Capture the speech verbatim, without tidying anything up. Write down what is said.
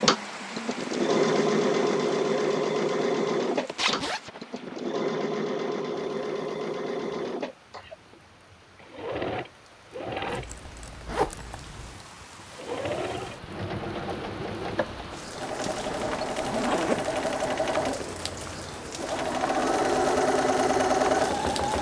(no speech)